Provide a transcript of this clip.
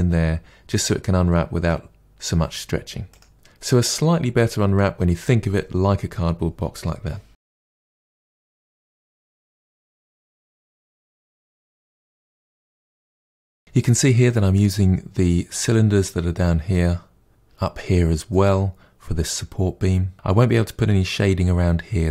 in there just so it can unwrap without so much stretching. So a slightly better unwrap when you think of it like a cardboard box like that. You can see here that I'm using the cylinders that are down here, up here as well, for this support beam. I won't be able to put any shading around here.